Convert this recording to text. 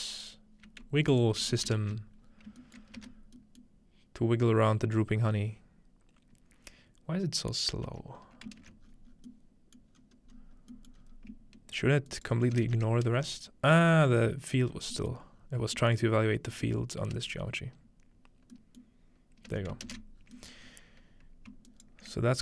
wiggle system to wiggle around the drooping honey. Why is it so slow? Should it completely ignore the rest? Ah, the field was still... It was trying to evaluate the fields on this geometry. There you go. So that's